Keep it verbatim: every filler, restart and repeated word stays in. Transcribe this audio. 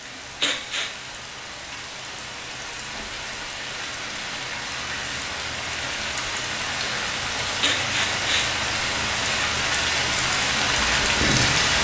(no speech)